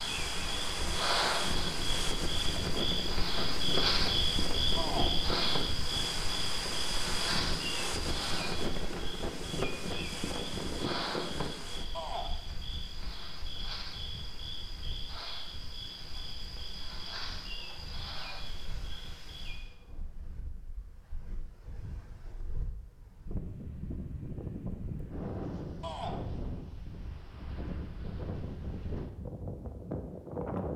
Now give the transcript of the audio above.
(no speech)